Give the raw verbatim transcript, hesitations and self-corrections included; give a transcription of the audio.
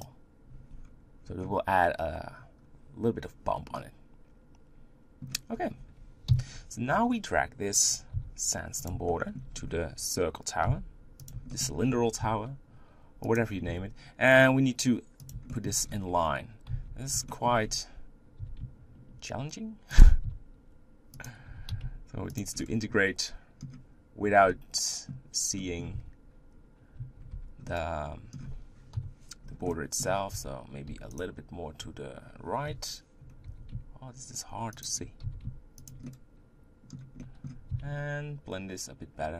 So we will add a little bit of bump on it. Okay, so now we drag this sandstone border to the circle tower, the cylindrical tower, or whatever you name it, and we need to put this in line. This is quite challenging. So it needs to integrate without seeing the, the border itself, so maybe a little bit more to the right. Oh, this is hard to see. And blend this a bit better.